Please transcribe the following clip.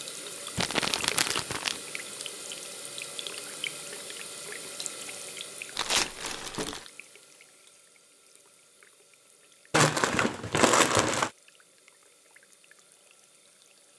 (no speech)